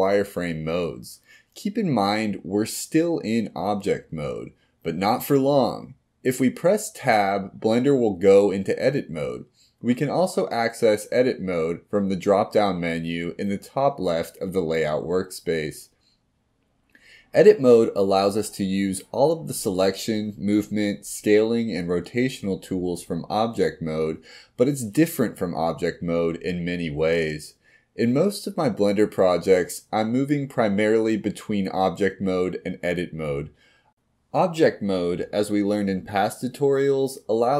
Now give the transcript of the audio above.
wireframe modes. Keep in mind we're still in object mode, but not for long. If we press Tab, Blender will go into edit mode. We can also access edit mode from the drop-down menu in the top left of the layout workspace. Edit mode allows us to use all of the selection, movement, scaling, and rotational tools from object mode, but it's different from object mode in many ways. In most of my Blender projects, I'm moving primarily between object mode and edit mode. Object mode, as we learned in past tutorials, allows